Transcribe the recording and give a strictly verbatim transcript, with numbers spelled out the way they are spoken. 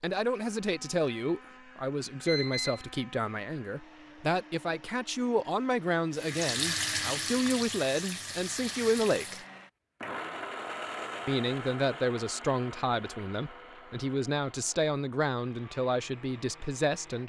And I don't hesitate to tell you, I was exerting myself to keep down my anger, that if I catch you on my grounds again, I'll fill you with lead and sink you in the lake. Meaning then that there was a strong tie between them, and he was now to stay on the ground until I should be dispossessed and